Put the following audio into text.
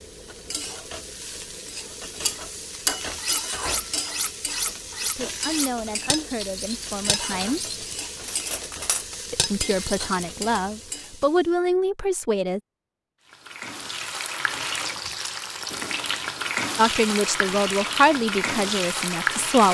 Unknown and unheard of in former times, in pure platonic love, but would willingly persuade us. Doctrine which the world will hardly be credulous enough to swallow.